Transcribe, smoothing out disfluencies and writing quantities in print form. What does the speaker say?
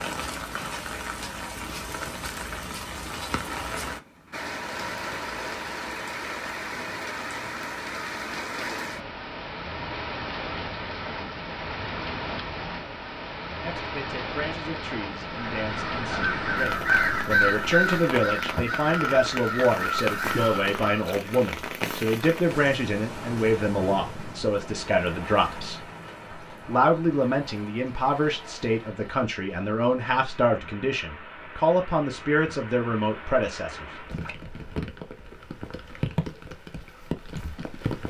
Next, they take branches of trees and dance and sing for rain. When they return to the village, they find a vessel of water set at the doorway by an old woman. So they dip their branches in it and wave them aloft, so as to scatter the drops. Loudly lamenting the impoverished state of the country and their own half-starved condition, call upon the spirits of their remote predecessors.